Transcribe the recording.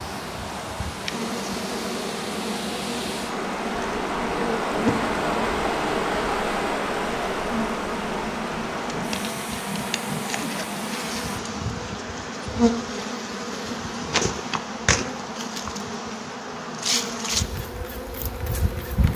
(no speech)